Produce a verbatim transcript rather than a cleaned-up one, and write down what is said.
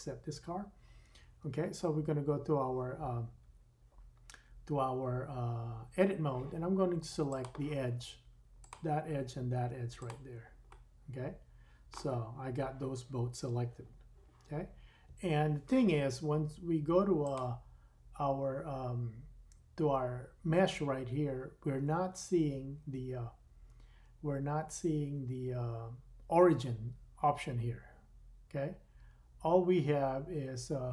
set this car. Okay, so we're going to go to our uh, to our uh, edit mode, and I'm going to select the edge, that edge and that edge right there. Okay, so I got those both selected. Okay, and the thing is, once we go to uh, our um, to our mesh right here, we're not seeing the uh, we're not seeing the uh, origin option here. Okay, all we have is uh,